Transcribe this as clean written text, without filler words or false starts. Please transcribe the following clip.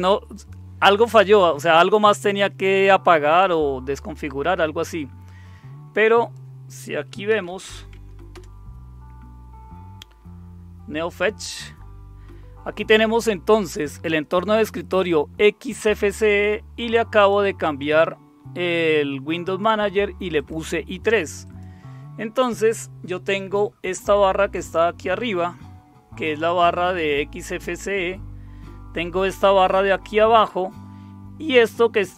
No, algo falló, o sea, algo más tenía que apagar o desconfigurar, algo así. Pero si aquí vemos NeoFetch, aquí tenemos entonces el entorno de escritorio XFCE y le acabo de cambiar el Windows Manager y le puse i3. Entonces yo tengo esta barra que está aquí arriba, que es la barra de XFCE. Tengo esta barra de aquí abajo y esto que